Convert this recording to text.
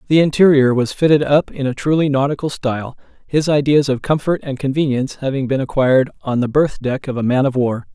The interior was fitted up in a truly nautical style, his ideas of comfort and convenience having been acquired on the berth deck of a man-of-war.